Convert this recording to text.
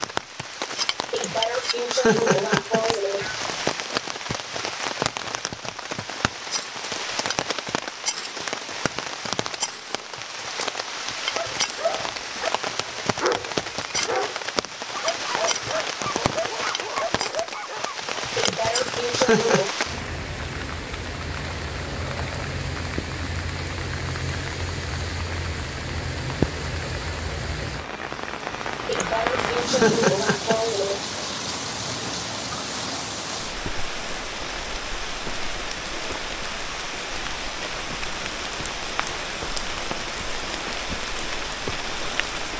(no speech)